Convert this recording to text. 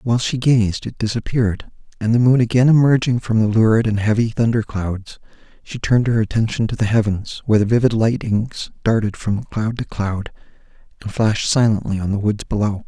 While she gazed, it disappeared, and the moon again emerging from the lurid and heavy thunderclouds, she turned her attention to the heavens, where the vivid lightnings darted from cloud to cloud and flashed silently on the woods below.